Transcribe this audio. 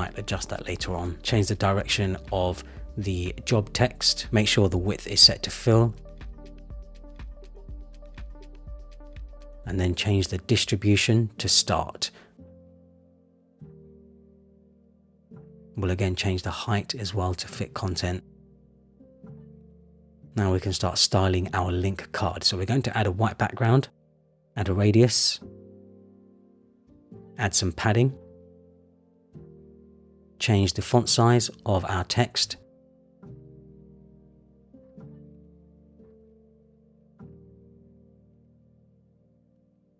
might adjust that later on. Change the direction of the job text. Make sure the width is set to fill. And then change the distribution to start. We'll again change the height as well to fit content. Now we can start styling our link card. So we're going to add a white background, add a radius, add some padding, change the font size of our text,